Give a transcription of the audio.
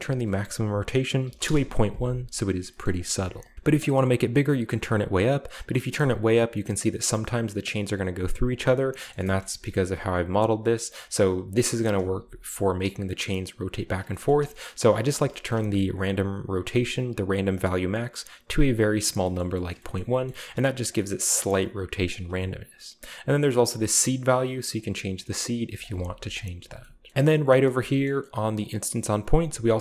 turn the maximum rotation to a 0.1, so it is pretty subtle. But if you want to make it bigger, you can turn it way up. But if you turn it way up, you can see that sometimes the chains are going to go through each other, and that's because of how I've modeled this. So this is going to work for making the chains rotate back and forth. So I just like to turn the random rotation, the random value max, to a very small number like 0.1, and that just gives it slight rotation randomness. And then there's also this seed value, so you can change the seed if you want to change that. And then right over here on the instance on points, we also